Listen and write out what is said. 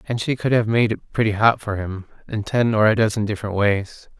and she could have made it pretty hot for him in 10 or a dozen different ways.